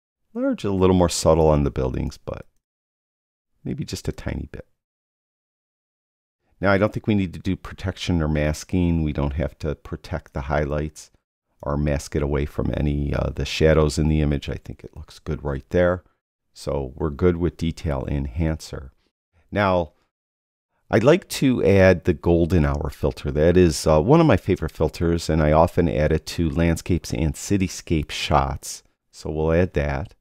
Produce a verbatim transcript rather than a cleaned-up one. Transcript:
Or just a little more subtle on the buildings, but maybe just a tiny bit. Now, I don't think we need to do protection or masking. We don't have to protect the highlights or mask it away from any of uh, the shadows in the image. I think it looks good right there. So we're good with Detail Enhancer. Now, I'd like to add the golden hour filter. That is uh, one of my favorite filters, and I often add it to landscapes and cityscape shots. So we'll add that.